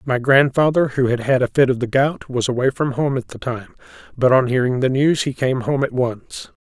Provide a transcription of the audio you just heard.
My grandfather, who had had a fit of the gout, was away from home at the time, but on hearing the news he came home at once.